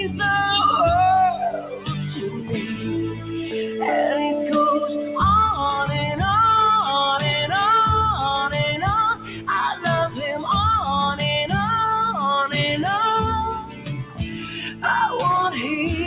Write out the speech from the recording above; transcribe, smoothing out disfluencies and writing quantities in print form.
(no speech)